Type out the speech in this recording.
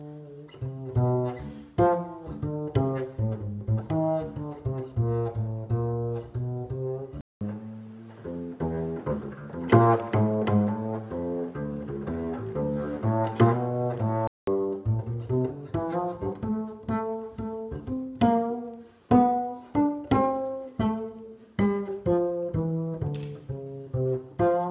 (no speech)